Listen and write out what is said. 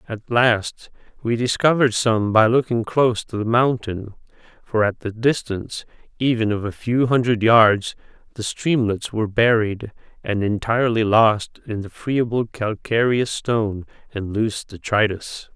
At last we discovered some by looking close to the mountain, for at the distance, even of a few 100 yards, the streamlets were buried and entirely lost in the friable calcareous stone and loose detritus.